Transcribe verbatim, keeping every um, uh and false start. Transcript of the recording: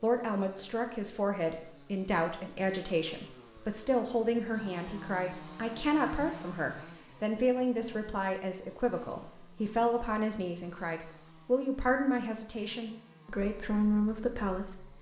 Lord Elmwood struck his forehead in doubt and agitation, but still holding her hand, he cried, "I cannot part from her." Then feeling this reply as equivocal, he fell upon his knees, and cried, "Will you pardon my hesitation?" The great throne room of the palace